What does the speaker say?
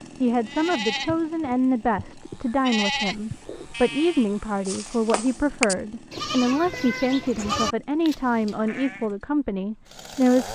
He had some of the chosen and the best to dine with him, but evening parties were what he preferred, and unless he fancied himself at any time unequal to company, there was